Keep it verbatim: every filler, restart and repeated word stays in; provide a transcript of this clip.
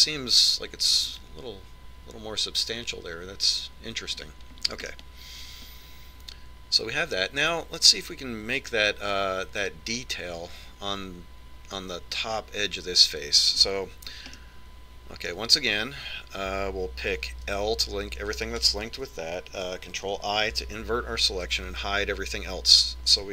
seems like it's a little, little more substantial there. That's interesting. Okay. So we have that. Now let's see if we can make that uh, that detail on on the top edge of this face. So, okay, once again, uh, we'll pick L to link everything that's linked with that. Uh, Control I to invert our selection and hide everything else. So we